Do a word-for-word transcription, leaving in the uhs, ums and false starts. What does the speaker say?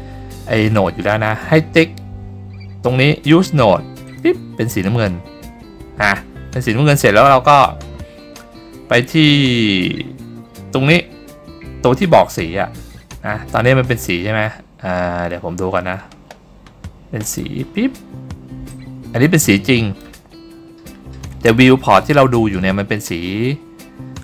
ไอ้โหนดอยู่แล้วนะให้ติ๊กตรงนี้ use node ปิ๊บเป็นสีน้ำเงินฮะเป็นสีน้ำเงินเสร็จแล้วเราก็ไปที่ตรงนี้ตัวที่บอกสีอ่ะนะตอนนี้มันเป็นสีใช่ไหมอ่าเดี๋ยวผมดูกันนะเป็นสีปิ๊บอันนี้เป็นสีจริงแต่ viewport ที่เราดูอยู่เนี่ยมันเป็นสี